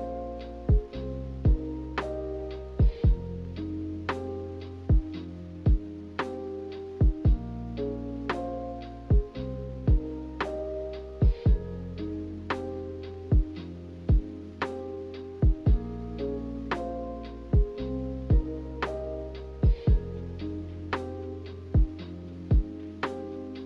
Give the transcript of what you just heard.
(no speech)